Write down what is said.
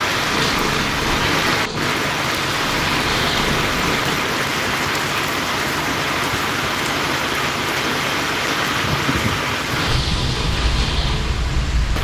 (no speech)